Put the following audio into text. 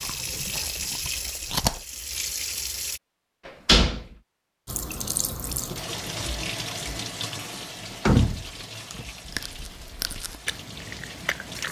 (no speech)